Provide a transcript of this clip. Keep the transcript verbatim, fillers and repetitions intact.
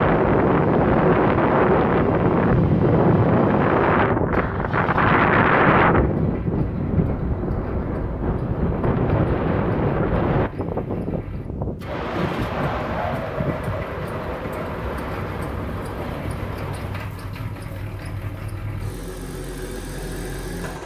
(no speech)